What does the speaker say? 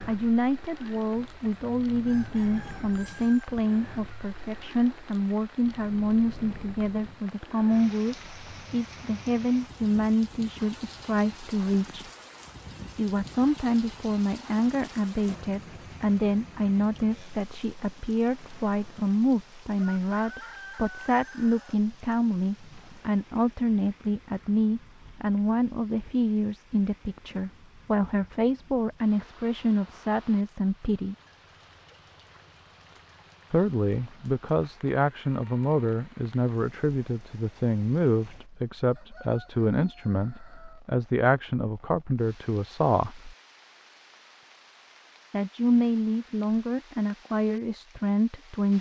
A united world with all living things on the same plane of perfection and working harmoniously together for the common good is the heaven humanity should strive to reach. It was some time before my anger abated, and then I noticed that she appeared quite unmoved by my wrath, but sat looking calmly and alternately at me and one of the figures in the picture, while her face bore an expression of sadness and pity. Thirdly, because the action of a motor is never attributed to the thing moved, except as to an instrument, as the action of a carpenter to a saw. That you may live longer and acquire strength to